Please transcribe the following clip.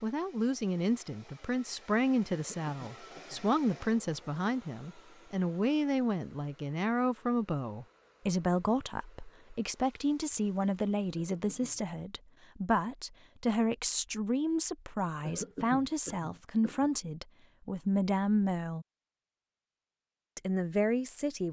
Without losing an instant, the prince sprang into the saddle, swung the princess behind him, and away they went like an arrow from a bow. Isabel got up, expecting to see one of the ladies of the sisterhood, but, to her extreme surprise, found herself confronted with Madame Merle. In the very city